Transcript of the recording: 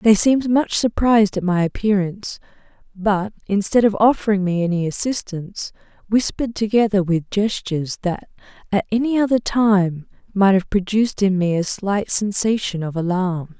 They seemed much surprised at my appearance, but instead of offering me any assistance, whispered together with gestures that, at any other time, might have produced in me a slight sensation of alarm.